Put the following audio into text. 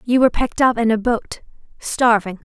You were picked up in a boat, starving.